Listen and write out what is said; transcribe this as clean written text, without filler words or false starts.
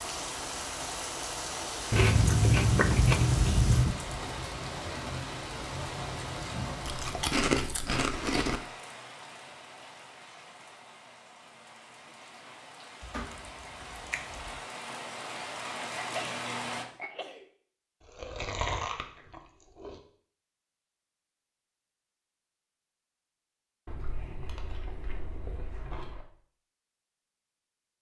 (no speech)